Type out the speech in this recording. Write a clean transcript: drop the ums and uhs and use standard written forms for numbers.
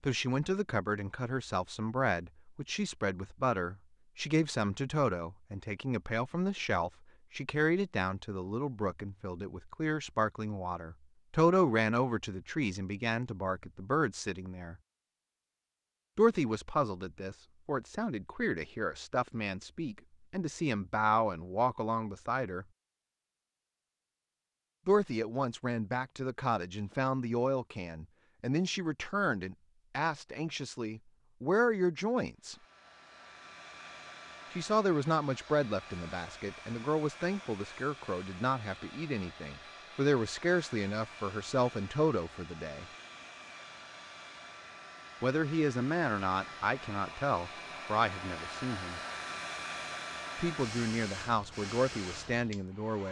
So she went to the cupboard and cut herself some bread, which she spread with butter. She gave some to Toto, and taking a pail from the shelf, she carried it down to the little brook and filled it with clear, sparkling water. Toto ran over to the trees and began to bark at the birds sitting there. Dorothy was puzzled at this, for it sounded queer to hear a stuffed man speak, and to see him bow and walk along beside her. Dorothy at once ran back to the cottage and found the oil can, and then she returned and asked anxiously, "Where are your joints?" She saw there was not much bread left in the basket, and the girl was thankful the Scarecrow did not have to eat anything, for there was scarcely enough for herself and Toto for the day. Whether he is a man or not, I cannot tell, for I have never seen him. People drew near the house where Dorothy was standing in the doorway.